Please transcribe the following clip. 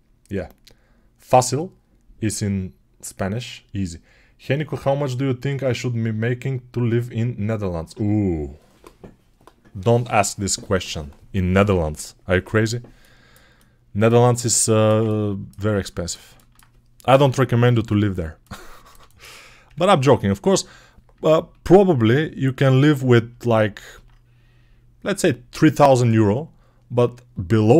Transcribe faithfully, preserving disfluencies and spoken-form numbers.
Yeah. Fácil is in Spanish. Easy. Heniko, how much do you think I should be making to live in Netherlands? Ooh. Don't ask this question. In Netherlands. Are you crazy? Netherlands is uh, very expensive. I don't recommend you to live there. But I'm joking. Of course, uh, probably you can live with like, let's say three thousand euro. But below